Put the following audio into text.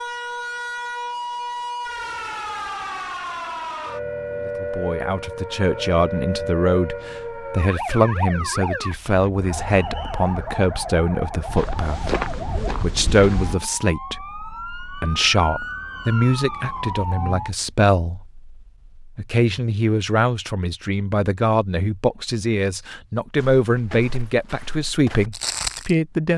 Little boy out of the churchyard and into the road. They had flung him so that he fell with his head upon the curbstone of the footpath, which stone was of slate and sharp. The music acted on him like a spell. Occasionally he was roused from his dream by the gardener, who boxed his ears, knocked him over and bade him get back to his sweeping. Feared the devil.